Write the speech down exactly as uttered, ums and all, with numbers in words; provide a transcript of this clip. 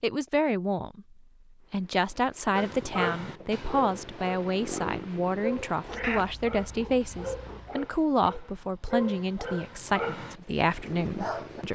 It was very warm, and just outside of the town they paused by a wayside watering trough to wash their dusty faces and cool off before plunging into the excitements of the afternoon.